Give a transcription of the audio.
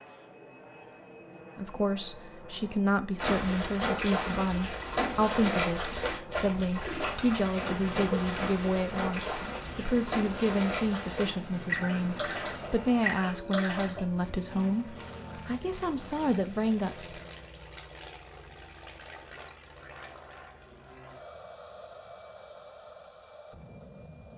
Of course, she cannot be certain until she sees the body. "I'll think of it," said Link, too jealous of his dignity to give way at once. "The proofs you have given seem sufficient, Mrs. Vrain. But may I ask when your husband left his home?" "I guess I'm sorry that Vrain got